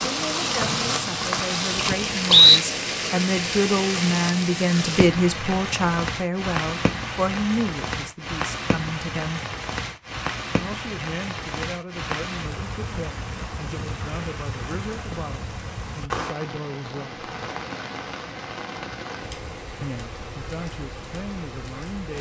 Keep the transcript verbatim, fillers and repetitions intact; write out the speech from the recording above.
When they had done their supper they heard a great noise, and the good old man began to bid his poor child farewell, for he knew it was the Beast coming to them. All she had managed to get out of the garden was the footpath, as it was bounded by the river at the bottom, and the side door was locked. And she found she was playing with a marine baby